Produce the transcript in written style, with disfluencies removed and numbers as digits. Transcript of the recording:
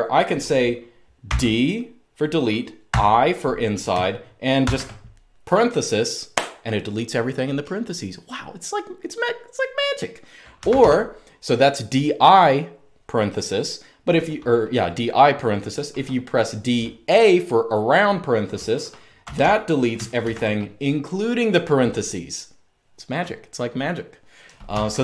I can say D for delete, I for inside, and just parenthesis, and it deletes everything in the parentheses. Wow, it's like magic. Or, so that's DI parenthesis, but if you, DI parenthesis, if you press DA for around parenthesis, that deletes everything, including the parentheses. It's magic. It's like magic. So